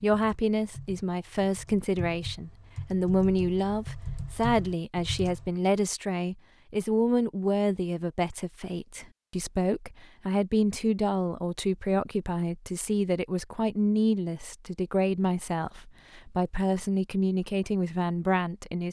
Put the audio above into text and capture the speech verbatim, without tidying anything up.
Your happiness is my first consideration, and the woman you love, sadly as she has been led astray, is a woman worthy of a better fate. She spoke. I had been too dull or too preoccupied to see that it was quite needless to degrade myself by personally communicating with Van Brandt in his